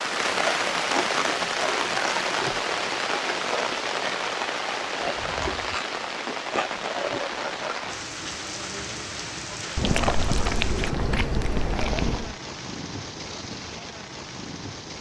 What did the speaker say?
(no speech)